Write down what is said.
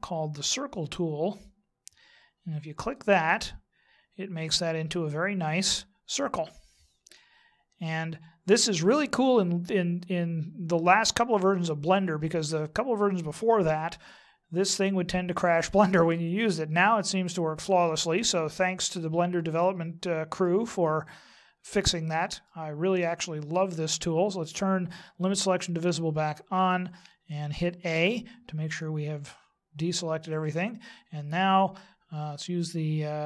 called the circle tool. And if you click that, it makes that into a very nice circle. And this is really cool in the last couple of versions of Blender, because the couple of versions before that, this thing would tend to crash Blender when you use it. Now it seems to work flawlessly, so thanks to the Blender development crew for fixing that. I really actually love this tool. So let's turn Limit Selection to Visible back on and hit A to make sure we have deselected everything. And now let's use the